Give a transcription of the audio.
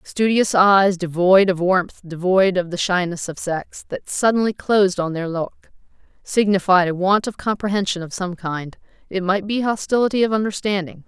studious eyes devoid of warmth, devoid of the shyness of sex, that suddenly closed on their look, signified a want of comprehension of some kind. It might be hostility of understanding.